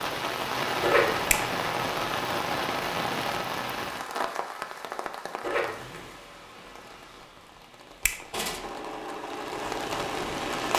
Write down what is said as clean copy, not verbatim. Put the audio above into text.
(no speech)